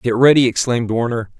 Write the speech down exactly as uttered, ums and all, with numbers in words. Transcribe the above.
Get ready, exclaimed Warner.